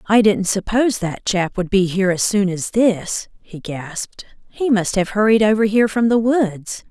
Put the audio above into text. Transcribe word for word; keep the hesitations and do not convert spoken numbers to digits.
"I didn't suppose that chap would be here as soon as this," he gasped. "He must have hurried over here from the woods."